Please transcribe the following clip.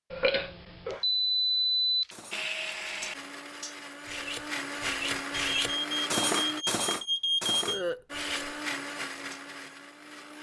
(no speech)